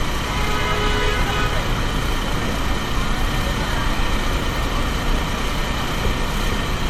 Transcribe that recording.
(no speech)